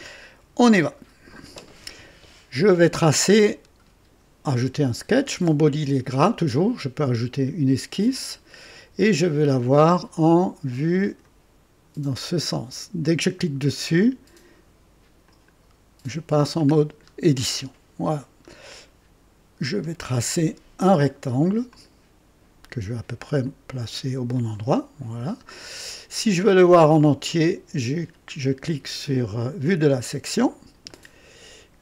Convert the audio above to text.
On y va. Je vais tracer, ajouter un sketch. Mon body il est gras toujours. Je peux ajouter une esquisse. Et je vais l'avoir en vue dans ce sens. Dès que je clique dessus, je passe en mode édition. Voilà. Je vais tracer un rectangle que je vais à peu près placer au bon endroit. Voilà. Si je veux le voir en entier, je clique sur vue de la section.